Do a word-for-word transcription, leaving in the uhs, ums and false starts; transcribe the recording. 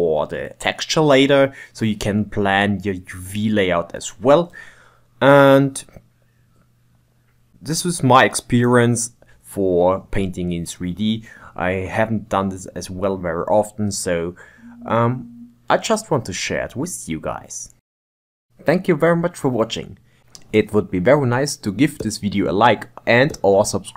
or the texture layer, so you can plan your U V layout as well. And this was my experience for painting in three D. I haven't done this as well very often, so um, I just want to share it with you guys. Thank you very much for watching. It would be very nice to give this video a like and or subscribe